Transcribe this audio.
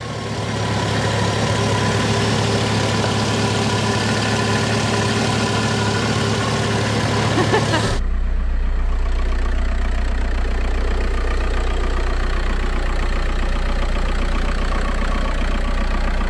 (no speech)